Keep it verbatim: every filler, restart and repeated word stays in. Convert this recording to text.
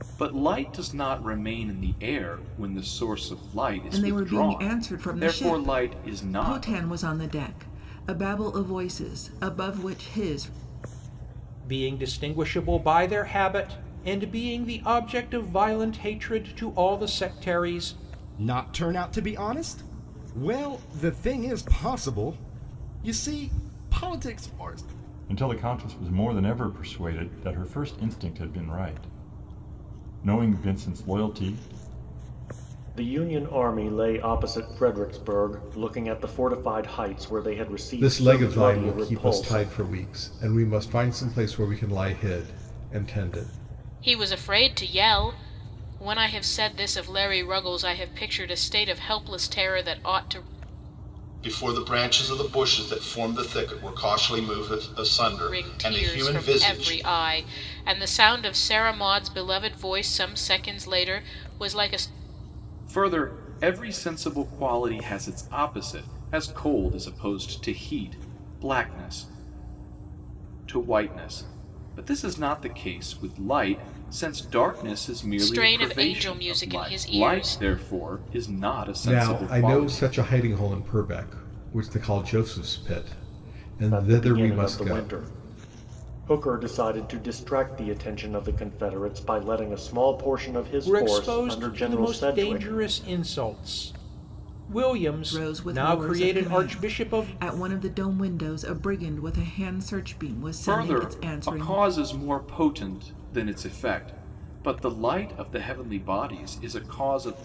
But light does not remain in the air when the source of light is withdrawn. And they withdrawn. were being answered from the Therefore, ship. Therefore light is not. Potan was on the deck, a babel of voices, above which his, being distinguishable by their habit, and being the object of violent hatred to all the sectaries, not turn out to be honest? Well, the thing is possible. You see, politics wars. Until the Countess was more than ever persuaded that her first instinct had been right. Knowing Vincent's loyalty, the Union army lay opposite Fredericksburg, looking at the fortified heights where they had received. This leg of thine will keep us tied for weeks, and we must find some place where we can lie hid and tend it. He was afraid to yell. When I have said this of Larry Ruggles, I have pictured a state of helpless terror that ought to... Before the branches of the bushes that formed the thicket were cautiously moved asunder, and the human from visage... every eye, and the sound of Sarah Maud's beloved voice some seconds later was like a... Further, every sensible quality has its opposite, as cold is opposed to heat, blackness, to whiteness. But this is not the case with light, since darkness is merely strain a privation of angel music of light. In his ears. Light, therefore, is not a sensible quality. Now, I know such a hiding hole in Purbeck, which they call Joseph's Pit, and At thither we must go. Winter, Hooker decided to distract the attention of the Confederates by letting a small portion of his We're force under General to the most dangerous insults. Williams, now created Archbishop of... At one of the dome windows, a brigand with a hand searchbeam was sending Further, its answering... a cause is more potent than its effect, but the light of the heavenly bodies is a cause of